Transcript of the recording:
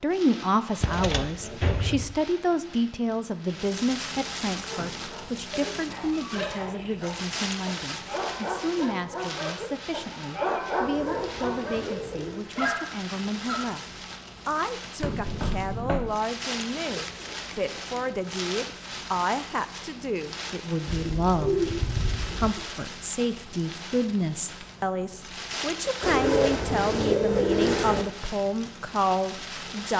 During the office hours, she studied those details of the business at Frankfurt which differed from the details of the business in London, and soon mastered them sufficiently to be able to fill the vacancy which Mr. Engelman had left. I took a kettle large and new, fit for the deed I had to do. It would be love, comfort, safety, goodness. Alice, would you kindly tell me the meaning of the poem called